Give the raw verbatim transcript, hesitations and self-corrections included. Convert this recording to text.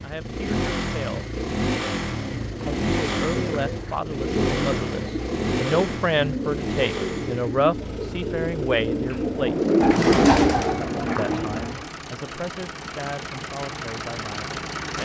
I have tears in the tail. How people early left fatherless and motherless, and no friend for to take, in a rough, seafaring way their place at that time, as a present sad and solitary by night,